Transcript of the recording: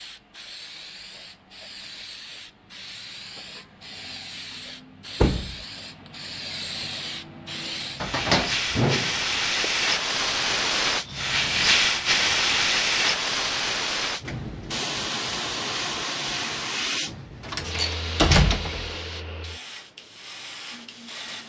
(no speech)